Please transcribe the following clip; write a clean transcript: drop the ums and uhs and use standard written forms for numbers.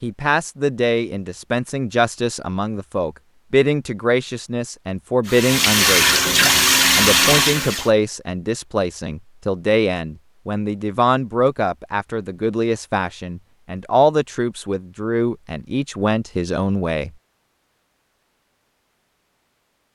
He passed the day in dispensing justice among the folk, bidding to graciousness and forbidding ungraciousness, and appointing to place and displacing, till day end, when the divan broke up after the goodliest fashion, and all the troops withdrew, and each went his own way.